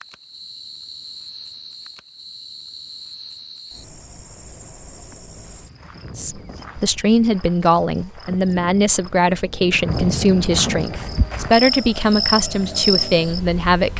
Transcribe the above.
The strain had been galling, and the madness of gratification consumed his strength. It's better to become accustomed to a thing than have it